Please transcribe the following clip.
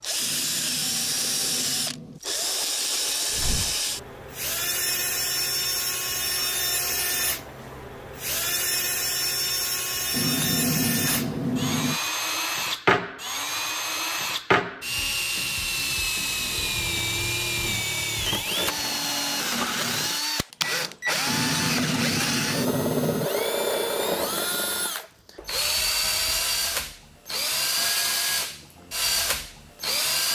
(no speech)